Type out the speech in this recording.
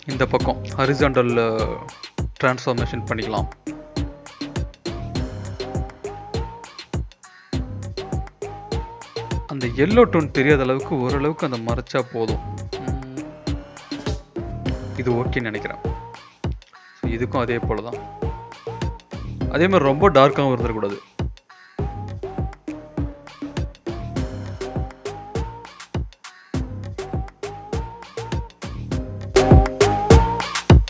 இந்த பக்கம் horizontal transformation பண்ணிக்கலாம். அந்த எல்லோ டோன் தெரியாத அளவுக்கு ஓரளவுக்கு அந்த மறைச்சா போதும். இது ஓகேன்னு நினைக்கிறேன். இதுக்கும் அதே போல தான். அதே மாதிரி ரொம்ப டார்க்காகவும் இருந்துடக்கூடாது.